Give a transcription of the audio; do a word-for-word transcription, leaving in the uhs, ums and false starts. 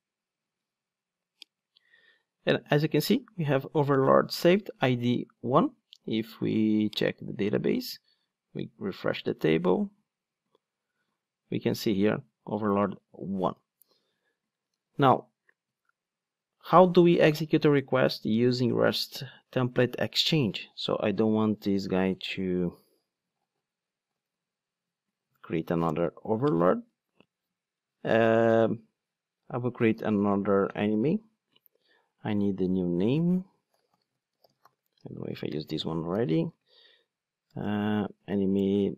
And as you can see, we have Overlord saved I D one. If we check the database, we refresh the table, we can see here Overlord one. Now, how do we execute a request using REST template exchange? So I don't want this guy to create another Overlord. Um, I will create another enemy. I need a new name. I don't know if I used this one already. Uh, enemy